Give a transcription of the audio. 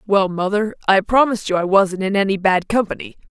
Well, Mother, I promised you I wasn't in any bad company.